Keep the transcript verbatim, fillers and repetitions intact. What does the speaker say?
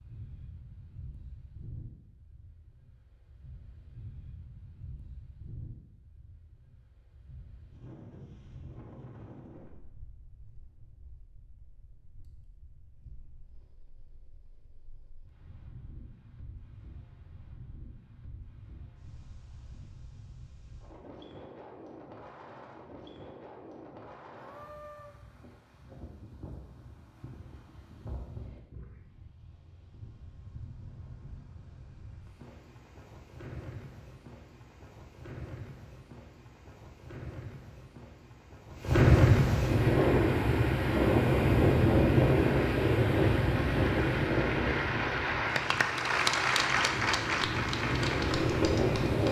(no speech)